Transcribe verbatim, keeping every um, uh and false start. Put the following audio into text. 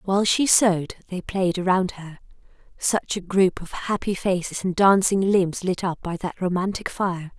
While she sewed, they played around her, such a group of happy faces and dancing limbs lit up by that romantic fire.